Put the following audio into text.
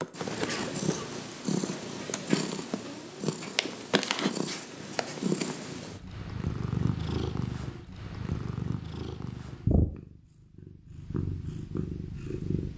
(no speech)